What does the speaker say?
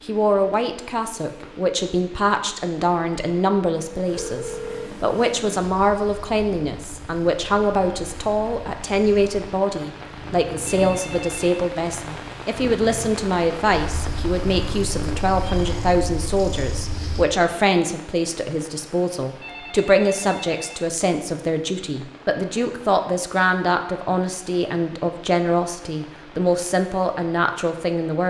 He wore a white cassock which had been patched and darned in numberless places, but which was a marvel of cleanliness, and which hung about his tall, attenuated body like the sails of a disabled vessel. If he would listen to my advice, he would make use of the 1,200,000 soldiers which our friends have placed at his disposal, to bring his subjects to a sense of their duty. But the Duke thought this grand act of honesty and of generosity the most simple and natural thing in the world.